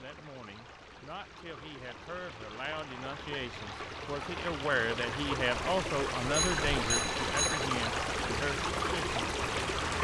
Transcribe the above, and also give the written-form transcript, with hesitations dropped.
that morning, not till he had heard her loud denunciations was he aware that he had also another danger to apprehend to her suspicions.